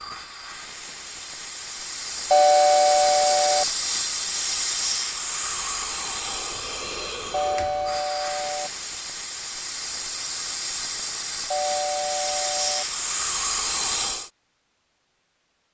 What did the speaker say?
(no speech)